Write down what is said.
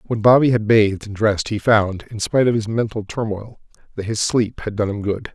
When Bobby had bathed and dressed, he found, in spite of his mental turmoil, that his sleep had done him good.